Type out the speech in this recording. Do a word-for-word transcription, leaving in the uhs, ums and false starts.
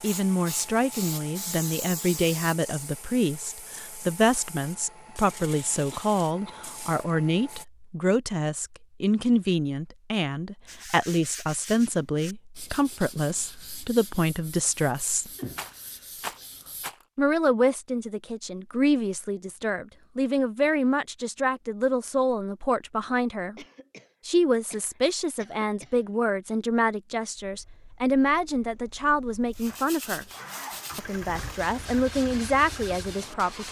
Even more strikingly than the everyday habit of the priest, the vestments, properly so called, are ornate, grotesque, inconvenient, and, at least ostensibly, comfortless to the point of distress. Marilla whisked into the kitchen, grievously disturbed, leaving a very much distracted little soul on the porch behind her. She was suspicious of Anne's big words and dramatic gestures, and imagined that the child was making fun of her. In best dress and looking exactly as it is proper to